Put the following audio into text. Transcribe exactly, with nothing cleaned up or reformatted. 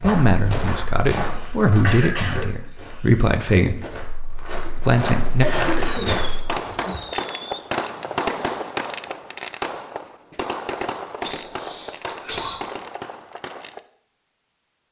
Don't matter who's got it, or who did it, my dear, replied Fagin, glancing next.